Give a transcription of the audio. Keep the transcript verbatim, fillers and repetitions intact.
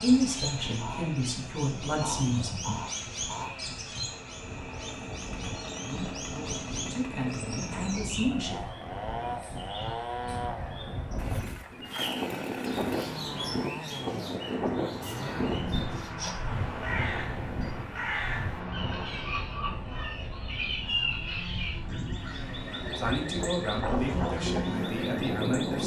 In this structure can be secured blood seals. Two candles and a small ship. Planning to go around to leave the ship with the at the airline